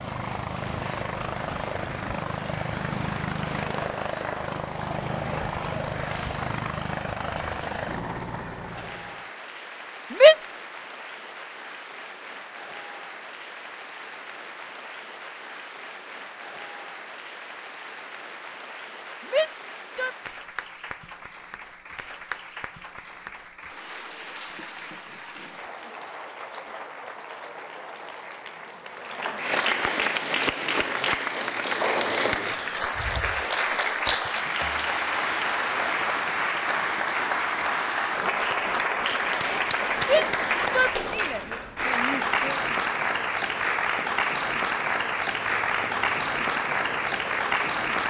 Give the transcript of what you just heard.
(no speech)